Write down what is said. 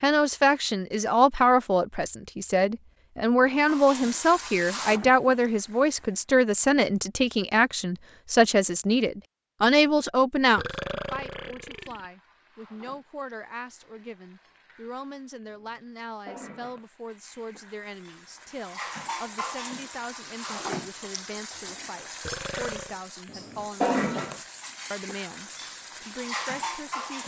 "Hanno's faction is all-powerful at present," he said, "and were Hannibal himself here, I doubt whether his voice could stir the Senate into taking action such as is needed. Unable to open out, to fight or to fly, with no quarter asked or given, the Romans and their Latin allies fell before the swords of their enemies, till, of the 70,000 infantry which had advanced to the fight, 40,000 had fallen by the sword, or the man. To bring fresh persecution